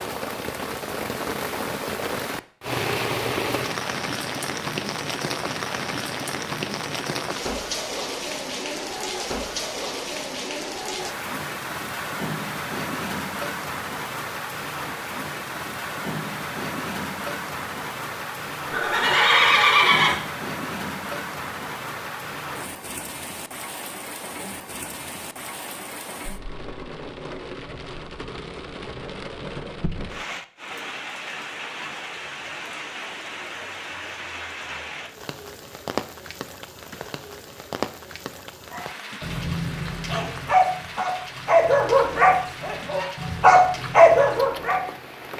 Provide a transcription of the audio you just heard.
(no speech)